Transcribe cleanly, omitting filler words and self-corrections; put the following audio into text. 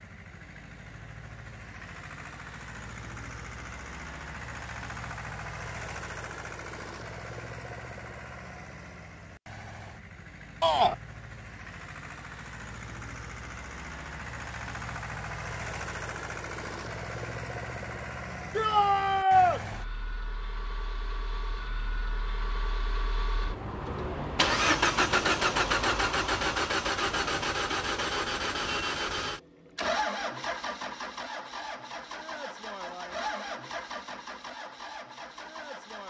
(no speech)